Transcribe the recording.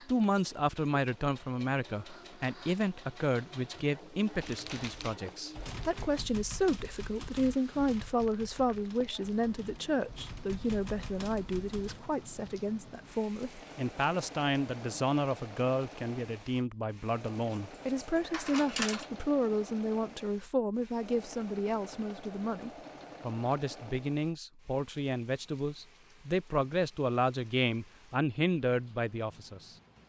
2 months after my return from America, an event occurred which gave impetus to these projects. That question is so difficult that he is inclined to follow his father's wishes and enter the church, though you know better than I do that he was quite set against that formerly. In Palestine, the dishonor of a girl can be redeemed by blood alone. It is protest enough against the pluralism they want to reform if I give somebody else most of the money. From modest beginnings, poultry and vegetables, they progressed to a larger game, unhindered by the officers.